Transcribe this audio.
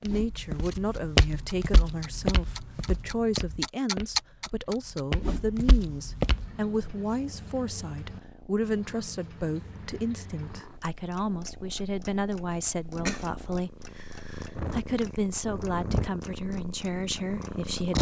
Nature would not only have taken on herself the choice of the ends, but also of the means, and with wise foresight would have entrusted both to instinct. I could almost wish it had been otherwise, said Will thoughtfully. I could have been so glad to comfort her and cherish her if she had